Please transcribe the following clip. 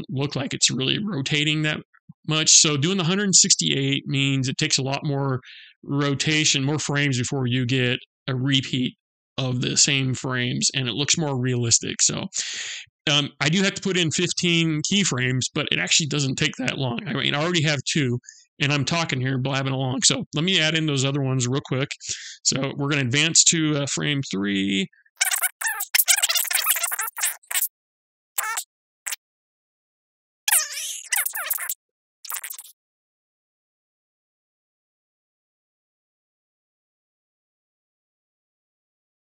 look like it's really rotating that much. So doing the 168 means it takes a lot more rotation, more frames before you get a repeat of the same frames, and it looks more realistic. So I do have to put in 15 keyframes, but it actually doesn't take that long. I mean, I already have 2, and I'm talking here, blabbing along. So let me add in those other ones real quick. So we're going to advance to frame 3.